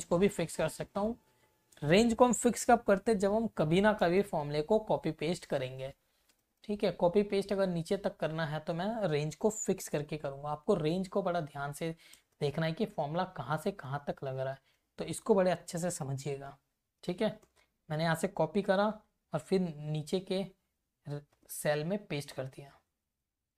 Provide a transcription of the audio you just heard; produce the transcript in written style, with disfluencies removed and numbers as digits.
को भी फिक्स कर सकता हूँ। रेंज को हम फिक्स कब करते हैं, जब हम कभी ना कभी फॉर्मूले को कॉपी पेस्ट करेंगे। ठीक है, कॉपी पेस्ट अगर नीचे तक करना है तो मैं रेंज को फिक्स करके करूँगा। आपको रेंज को बड़ा ध्यान से देखना है कि फॉर्मूला कहाँ से कहाँ तक लग रहा है, तो इसको बड़े अच्छे से समझिएगा। ठीक है, मैंने यहाँ से कॉपी करा और फिर नीचे के सेल में पेस्ट कर दिया।